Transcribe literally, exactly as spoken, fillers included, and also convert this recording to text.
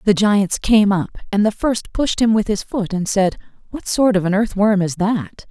The giants came up, and the first pushed him with his foot and said, "What sort of an earthworm is that?"